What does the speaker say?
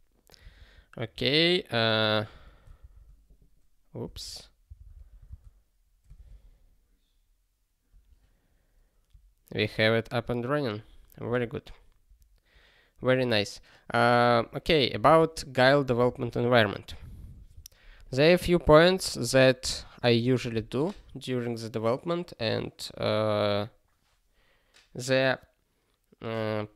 Okay. Oops. We have it up and running. Very good. Very nice. Okay, about Guile development environment. There are a few points that I usually do during the development, and they're